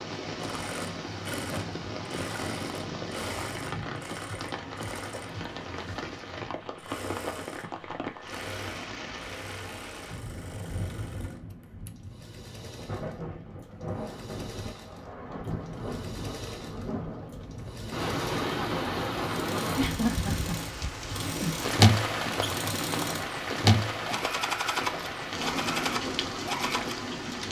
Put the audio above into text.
(no speech)